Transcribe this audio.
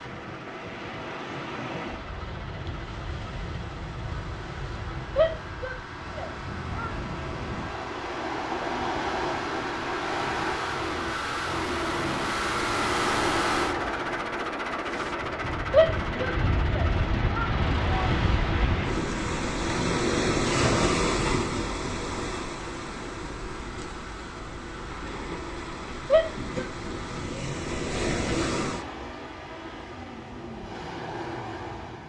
(no speech)